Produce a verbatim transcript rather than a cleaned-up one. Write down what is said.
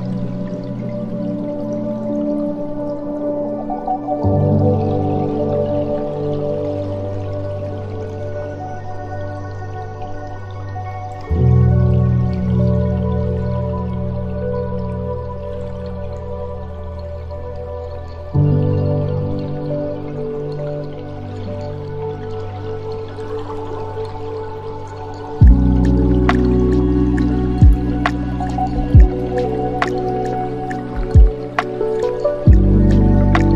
(no speech)